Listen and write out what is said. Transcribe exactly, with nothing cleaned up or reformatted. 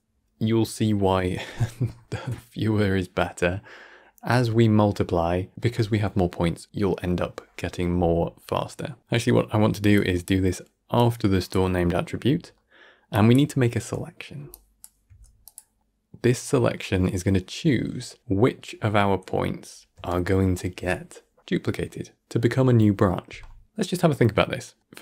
You'll see why the fewer is better. As we multiply, because we have more points, you'll end up getting more faster. Actually, what I want to do is do this after the store named attribute, and we need to make a selection. This selection is going to choose which of our points are going to get duplicated to become a new branch. Let's just have a think about this.